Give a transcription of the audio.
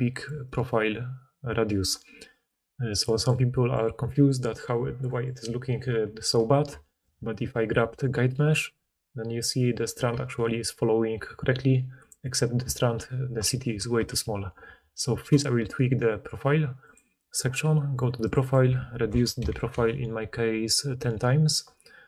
big profile radius. So some people are confused that why it is looking so bad, but if I grab the guide mesh, then you see the strand actually is following correctly, except the strand density is way too small. So first I will tweak the profile section, go to the profile, reduce the profile in my case 10 times,